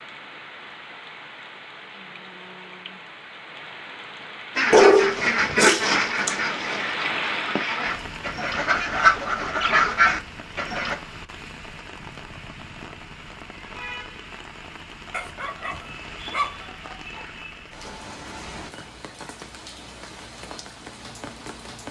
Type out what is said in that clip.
(no speech)